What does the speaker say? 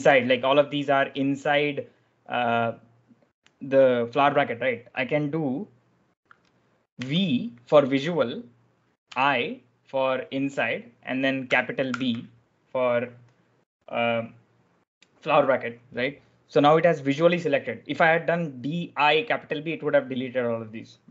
like all of these are inside the flower bracket, right? I can do V for visual, I for inside, and then capital B for flower bracket, right? So now it has visually selected. If I had done DI capital B, it would have deleted all of these.